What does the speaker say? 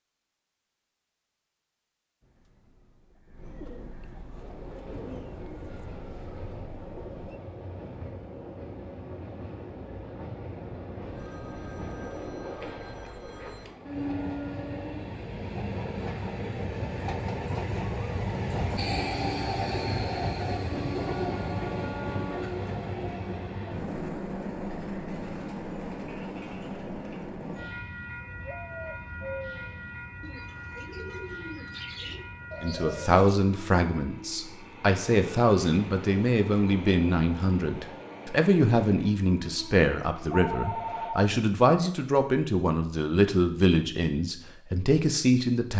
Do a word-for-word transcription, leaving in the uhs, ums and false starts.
Into a thousand fragments. I say a thousand, but they may have only been nine hundred. If ever you have an evening to spare up the river, I should advise you to drop into one of the little village inns and take a seat in the